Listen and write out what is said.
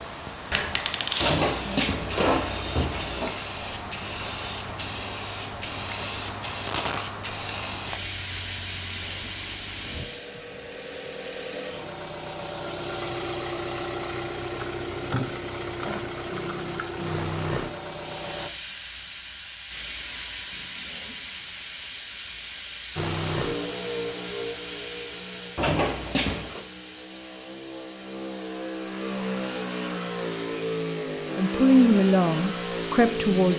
and pulling him along, crept towards